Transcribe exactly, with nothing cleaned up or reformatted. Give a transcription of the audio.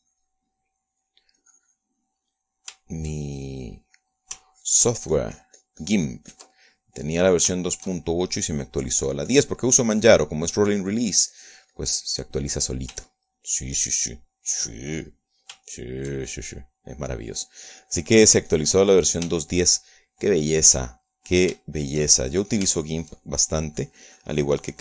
mi software GIMP tenía la versión dos punto ocho y se me actualizó a la diez, porque uso Manjaro, como es rolling release, pues se actualiza solito. Sí, sí, sí, sí, sí, sí, sí, es maravilloso. Así que se actualizó a la versión dos punto diez, qué belleza, qué belleza. Yo utilizo GIMP bastante, al igual que